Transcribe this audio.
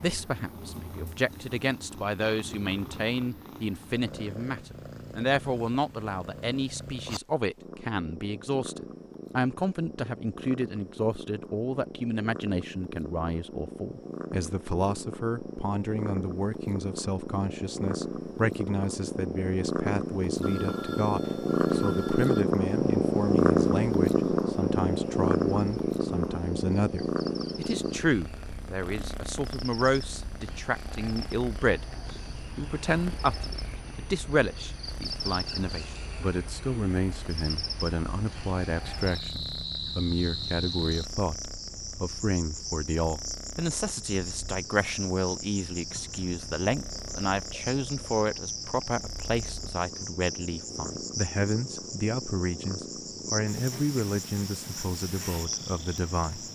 This perhaps may be objected against by those who maintain the infinity of matter, and therefore will not allow that any species of it can be exhausted. I am confident to have included and exhausted all that human imagination can rise or fall. As the philosopher, pondering on the workings of self-consciousness, recognizes that various pathways lead up to God, so the primitive man, in forming his language, sometimes trod one, sometimes another. It is true, there is a sort of morose, detracting ill-bred, who pretend utterly to disrelish these polite innovations. But it still remains to him but an unapplied abstraction, a mere category of thought, a frame for the all. The necessity of this digression will easily excuse the length, and I have chosen for it as proper a place as I could readily find. The heavens, the upper regions, are in every religion the supposed abode of the divine.